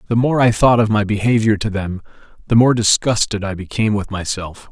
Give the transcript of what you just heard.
The more I thought of my behavior to them, the more disgusted I became with myself.